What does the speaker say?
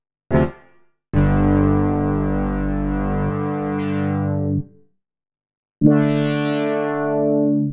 (no speech)